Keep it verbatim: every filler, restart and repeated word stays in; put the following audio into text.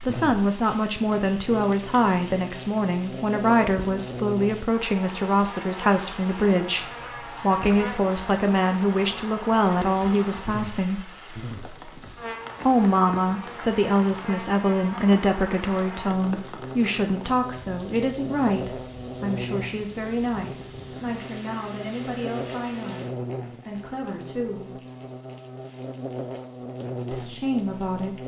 The sun was not much more than two hours high the next morning when a rider was slowly approaching Mister Rossiter's house from the bridge, walking his horse like a man who wished to look well at all he was passing. "Oh, Mamma," said the eldest Miss Evelyn in a deprecatory tone, "you shouldn't talk so. It isn't right. I'm sure she is very nice, nicer now than anybody else I know, and clever, too. It's a shame about it.